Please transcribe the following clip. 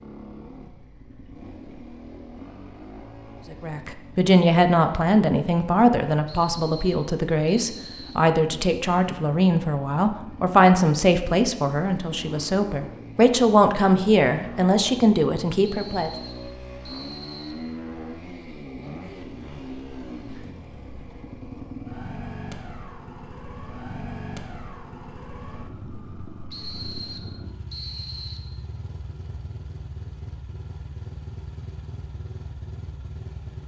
Virginia had not planned anything farther than a possible appeal to the Greys, either to take charge of Lorene for a while, or find some safe place for her until she was sober. Rachel won't come here unless she can do it and keep her pledge.